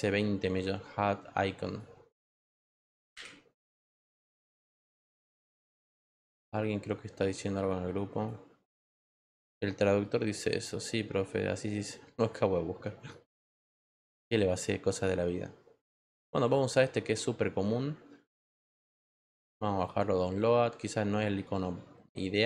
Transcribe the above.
7 damage heart icon. Alguien creo que está diciendo algo en el grupo. El traductor dice eso. Sí, profe, así dice. No acabo de buscar. ¿Qué le va a hacer? Cosas de la vida. Bueno, vamos a este que es súper común. Vamos a bajarlo download. Quizás no es el icono ideal.